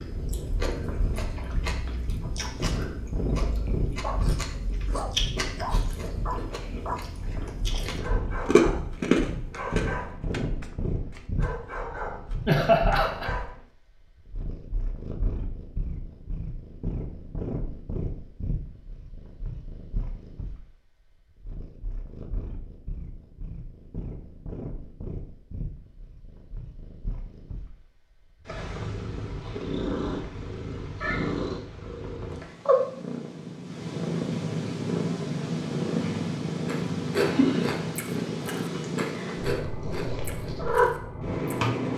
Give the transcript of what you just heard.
(no speech)